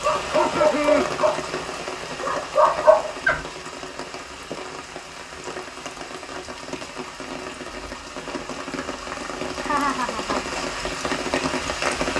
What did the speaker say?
(no speech)